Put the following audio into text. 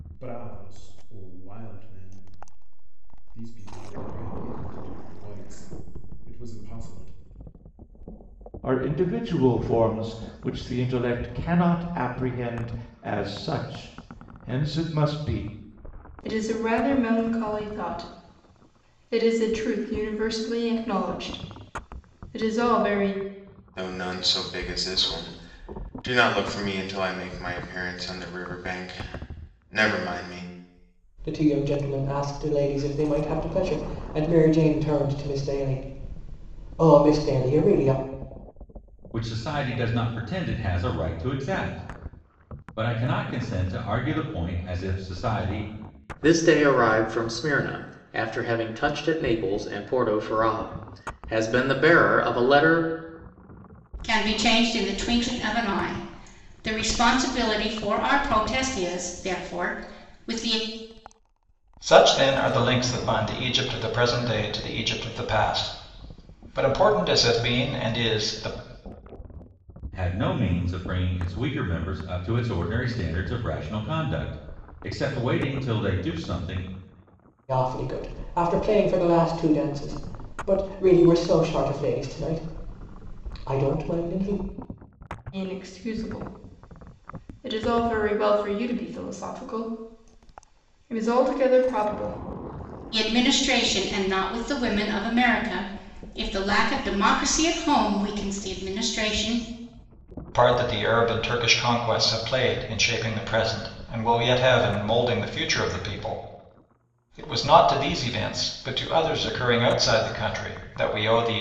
bravos, or wild men. These people were prohibited to do with whites. It was impossible. Are individual forms which the intellect cannot apprehend as such. Hence it must be. It is a rather melancholy thought. It is a truth universally acknowledged. It is all very... No, none so big as this one. Do not look for me until I make my appearance on the riverbank. Never mind me. The two young gentlemen asked the ladies if they might have the pleasure, and Mary Jane turned to Miss Daly. Oh, Miss Daly, you really are... Which society does not pretend it has a right to exact. But I cannot consent to argue the point as if society... This day arrived from Smyrna, after having touched at Naples and Porto Ferrajo, has been the bearer of a letter... Can be changed in the twinkling of an eye. The responsibility for our protest is, therefore, with the... Such then are the links that bind the Egypt of the present day to the Egypt of the past. But important as hath been and is the... had no means of bringing its weaker members up to its ordinary standards of rational conduct, except waiting until they do something awfully good, after playing for the last 2 dances. But really we're so short of ladies tonight. I don't mind anything. Inexcusable. It is all very well for you to be philosophical. It is altogether probable. The administration, and not with the women of America, if the lack of democracy at home weakens the administration, part that the Arab and Turkish conquests have played in shaping the present, and will yet have in molding the future of the people. It was not to these events, but to others occurring outside the country, that we owe the